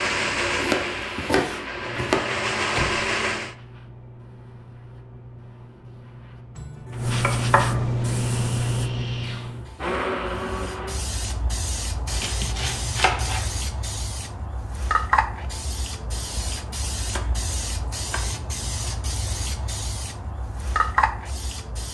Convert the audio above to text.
(no speech)